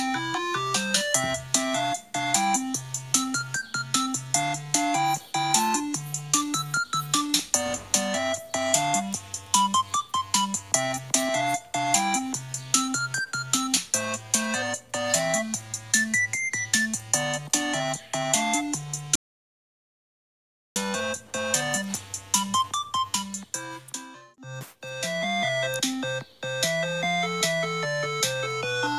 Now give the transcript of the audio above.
(no speech)